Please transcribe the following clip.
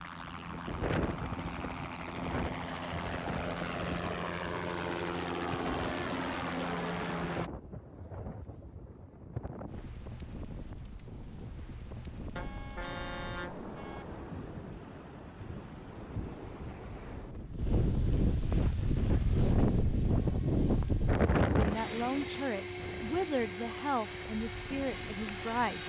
When that lone turret withered the health and the spirit of his bride.